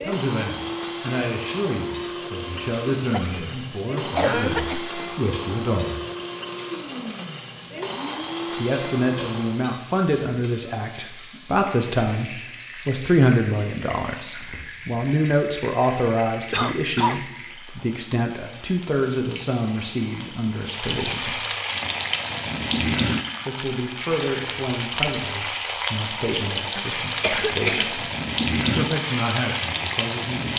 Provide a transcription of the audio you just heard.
Gentlemen, and I assure you that you shall return here for with your daughter. The estimate of the amount funded under this act about this time was $300 million, while new notes were authorized to be issued to the extent of 2/3 of the sum received under its provisions. This will be further explained presently in the statement of existing. Perfection I have.